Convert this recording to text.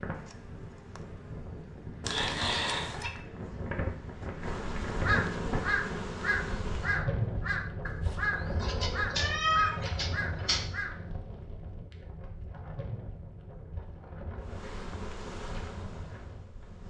(no speech)